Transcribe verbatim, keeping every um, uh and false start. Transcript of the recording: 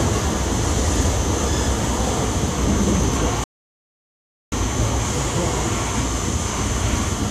(no speech)